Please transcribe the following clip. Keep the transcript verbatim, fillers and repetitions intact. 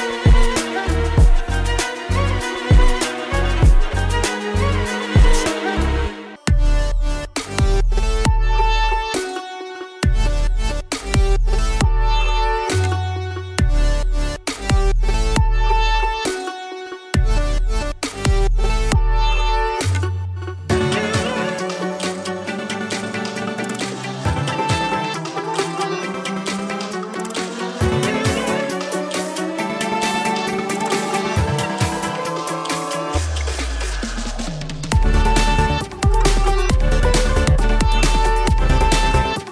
(no speech)